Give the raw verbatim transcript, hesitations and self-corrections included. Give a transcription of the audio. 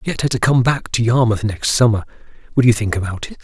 yet had to come back to Yarmouth next summer. Would you think about it?